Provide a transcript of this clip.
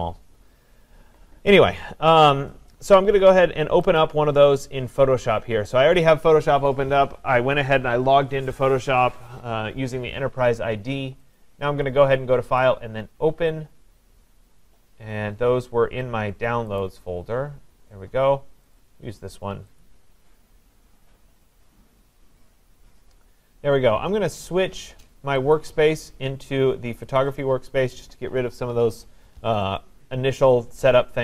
Anyway, so I'm going to go ahead and open up one of those in Photoshop here. So I already have Photoshop opened up. I went ahead and I logged into Photoshop using the Enterprise ID. Now I'm going to go ahead and go to File and then Open. And those were in my Downloads folder. There we go. Use this one. There we go. I'm going to switch my workspace into the photography workspace just to get rid of some of those initial setup things.